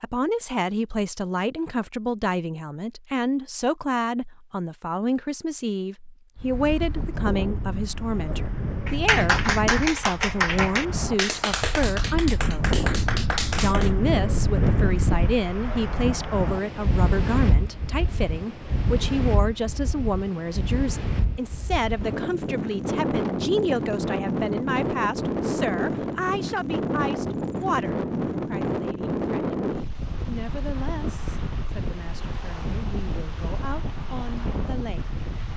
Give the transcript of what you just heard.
Upon his head he placed a light and comfortable diving helmet, and, so clad, on the following Christmas Eve he awaited the coming of his tormentor. The heir provided himself with a warm suit of fur undercoat. Donning this with the furry side in, he placed over it a rubber garment, tight-fitting, which he wore just as a woman wears a jersey. Instead of the comfortably tepid, genial ghost I have been in my past, sir, I shall be iced water, cried the lady threateningly. Nevertheless, said the master firmly, we will go out on the lake.